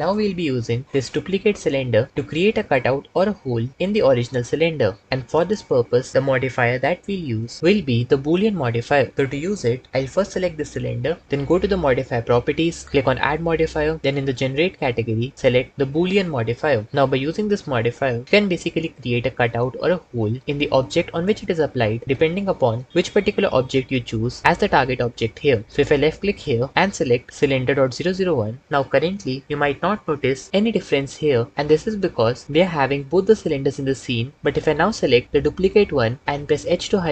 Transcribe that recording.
Now we'll be using this duplicate cylinder to create a cutout or a hole in the original cylinder, and for this purpose the modifier that we'll use will be the boolean modifier. So to use it, I'll first select the cylinder, then go to the modifier properties, click on add modifier, then in the generate category select the boolean modifier. Now by using this modifier you can basically create a cutout or a hole in the object on which it is applied depending upon which particular object you choose as the target object here. So if I left click here and select cylinder.001, now currently you might not notice any difference here, and this is because we are having both the cylinders in the scene. But if I now select the duplicate one and press H to hide